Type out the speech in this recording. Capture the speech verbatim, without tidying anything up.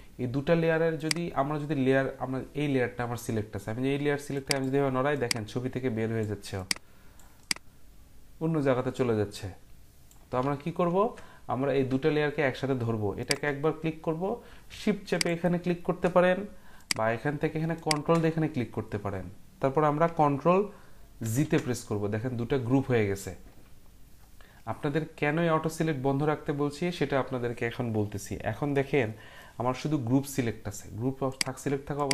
এই দুটা লেয়ারের যদি আমরা যদি লেয়ার আমরা এই লেয়ারটা আমার সিলেক্ট আছে, আমি এই লেয়ার সিলেক্ট করে আমি যদি নড়াই, দেখেন ছবি থেকে বের হয়ে যাচ্ছে, অন্য জায়গাতে চলে যাচ্ছে। তো আমরা কি করব, আমরা এই দুটো লেয়ারকে একসাথে ধরবো। এটাকে একবার ক্লিক করব, শিফট চেপে এখানে ক্লিক করতে পারেন, বা এখান থেকে এখানে কন্ট্রোল দিয়ে এখানে ক্লিক করতে পারেন। তারপর আমরা কন্ট্রোল জিতে প্রেস করব, দেখেন দুটো গ্রুপ হয়ে গেছে। আপনাদের কেন অটো সিলেক্ট বন্ধ রাখতে বলছি সেটা আপনাদেরকে এখন বলতেছি। এখন দেখেন আমার শুধু গ্রুপ সিলেক্ট আছে, গ্রুপ থাক সিলেক্ট থাকা